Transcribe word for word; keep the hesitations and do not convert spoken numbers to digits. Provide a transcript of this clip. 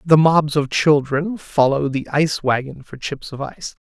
The mobs of children follow the ice wagon for chips of ice.